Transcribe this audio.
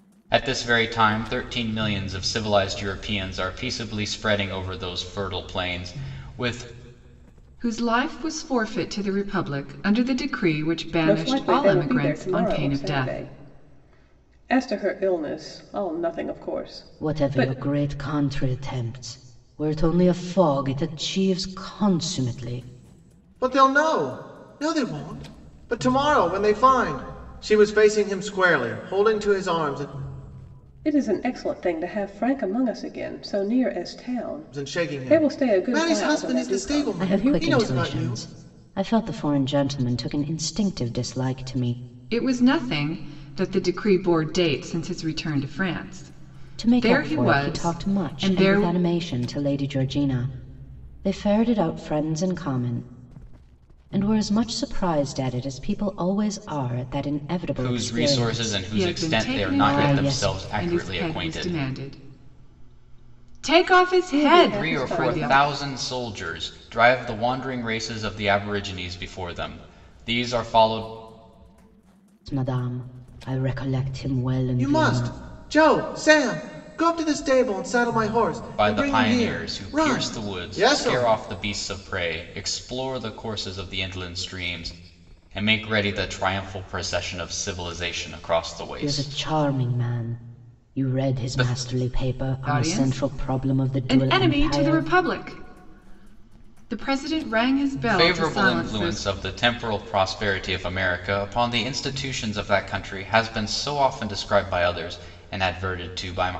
At this very time 13 millions of civilized Europeans are peaceably spreading over those fertile plains, whose life was forfeit to the Republic under the decree which banished all emigrants on pain of death. As to her illness, nothing, of course. Whatever your great country attempts, were it only a fog, it achieves consummately. But they'll know. No, they won't. But tomorrow, when they find she was facing him squarely, holding to his arms, it is an excellent thing to have Frank among us again, so near as town. And shaking him. They will stay a good while. Manny's husband is the stableman. I have quick intuitions. I felt the foreign gentleman took an instinctive dislike to me. It was nothing that the decree bore date since his return to France. To make up for it, he talked much and with animation to Lady Georgina. They ferreted out friends in common, and were as much surprised at it as people always are at that inevitable experience. Whose resources and whose extent they are not yet themselves accurately acquainted. Take off his head! 3,000 or 4,000 soldiers drive the wandering races of the Aborigines before them. These are followed... Madame, I recollect him well in You must! Joe! Sam! Go up to the stable and saddle my horse. By the pioneers who pierce the woods, scare off the beasts of prey, explore the courses of the inland streams, and make ready the triumphal procession of civilization across the waste. He is a charming man. You read his masterly paper on the central problem of the dual empire. An enemy to the Republic. The President rang his bell to silence this. Favorable influence of the temporal prosperity of America upon the institutions of that country has been so often described by others and adverted to by